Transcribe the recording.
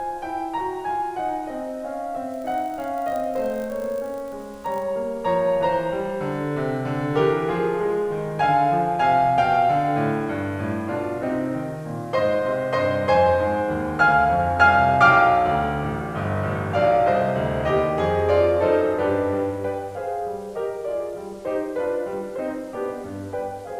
(no speech)